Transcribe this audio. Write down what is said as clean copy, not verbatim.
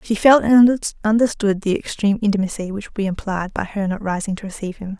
She felt and understood the extreme intimacy which would be implied by her not rising to receive him.